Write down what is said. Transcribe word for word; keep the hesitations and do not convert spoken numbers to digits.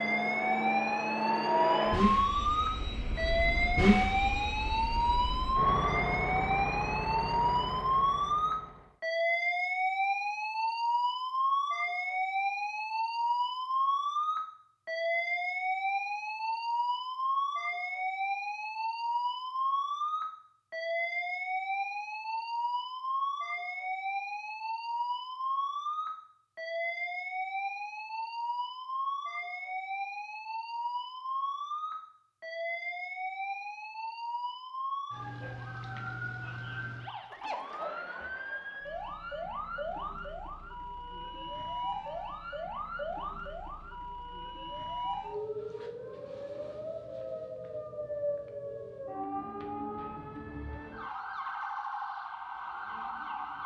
(no speech)